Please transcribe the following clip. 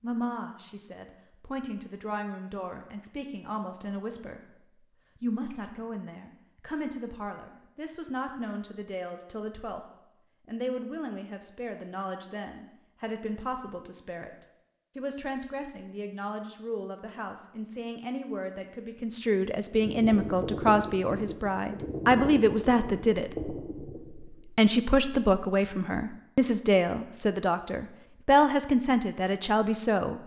"Mamma," she said, pointing to the drawing room door, and speaking almost in a whisper, "you must not go in there. Come into the parlour." This was not known to the Dales till the 12th, and they would willingly have spared the knowledge then, had it been possible to spare it. He was transgressing the acknowledged rule of the house in saying any word that could be construed as being inimical to Crosbie or his bride. "I believe it was that did it." And she pushed the book away from her. "Mrs. Dale," said the doctor, "Bell has consented that it shall be so.